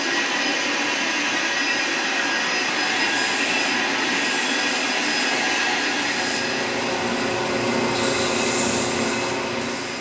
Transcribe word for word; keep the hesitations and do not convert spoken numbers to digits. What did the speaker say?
(no speech)